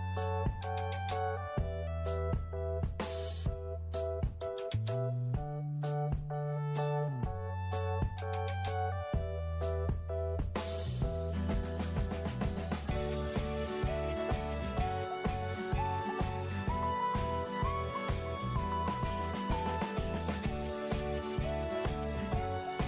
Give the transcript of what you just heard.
(no speech)